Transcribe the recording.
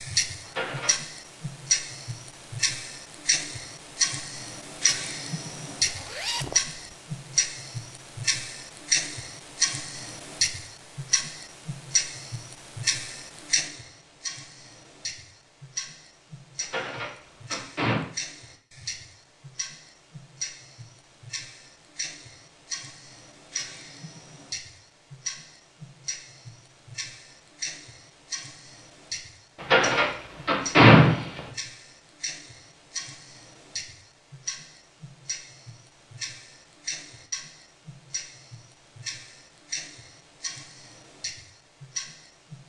(no speech)